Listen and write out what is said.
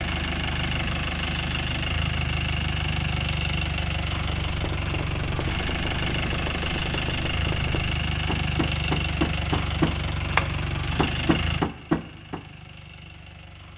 (no speech)